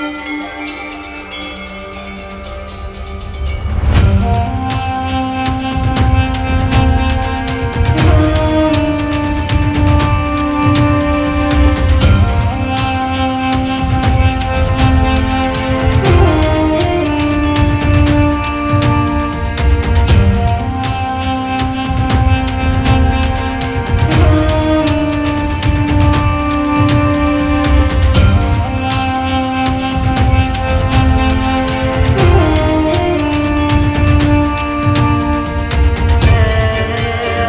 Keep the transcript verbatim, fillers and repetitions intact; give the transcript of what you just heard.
(no speech)